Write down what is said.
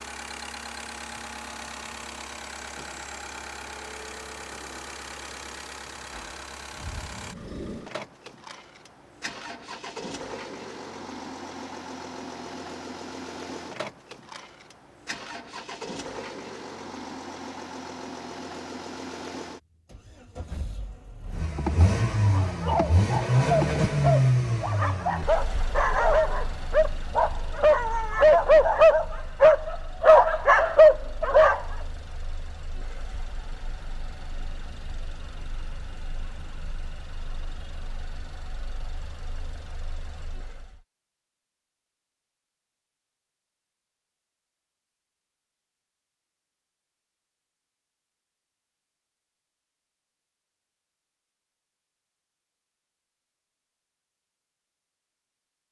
(no speech)